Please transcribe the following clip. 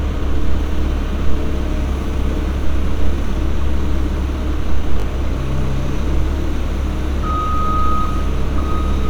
(no speech)